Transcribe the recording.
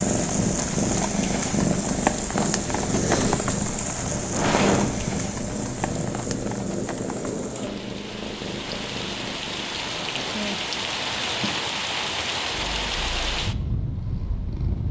(no speech)